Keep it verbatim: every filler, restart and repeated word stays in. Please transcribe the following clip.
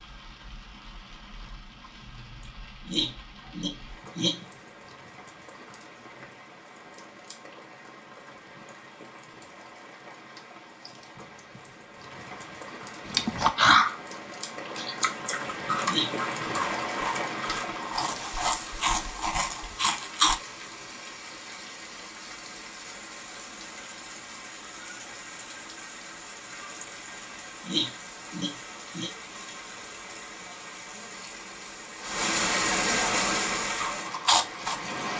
(no speech)